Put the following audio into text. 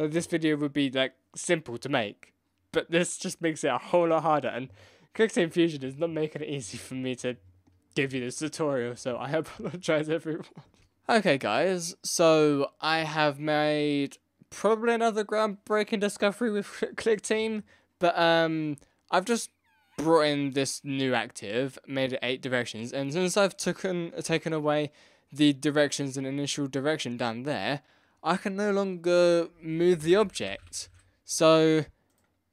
this video would be like simple to make, but this just makes it a whole lot harder, and QuickTime Fusion is not making it easy for me to give you this tutorial, so I apologize everyone. Okay guys, so I have made probably another groundbreaking discovery with QuickTime, but I've just brought in this new active, made it 8 directions, and since I've taken away the directions and initial direction down there, I can no longer move the object. So